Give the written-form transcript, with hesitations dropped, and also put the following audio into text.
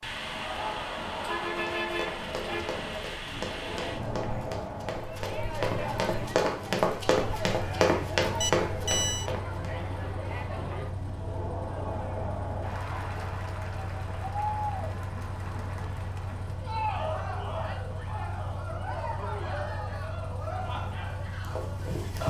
(no speech)